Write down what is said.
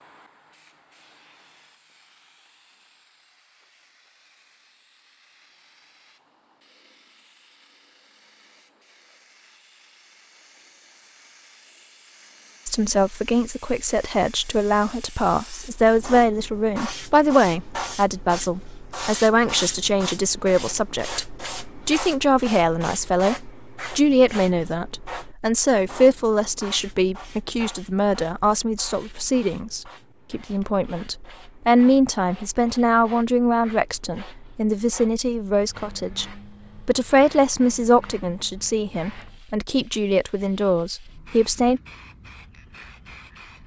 himself against the quickset hedge to allow her to pass, as there was very little room. "By the way," added Basil, as though anxious to change a disagreeable subject, "do you think Jarvey Hale a nice fellow? Juliet may know that, and so, fearful lest he should be accused of the murder, asked me to stop the proceedings, keep the appointment, and meantime he spent an hour wandering round Rexton in the vicinity of Rose Cottage, but afraid lest Mrs. Octagon should see him and keep Juliet within doors, he abstained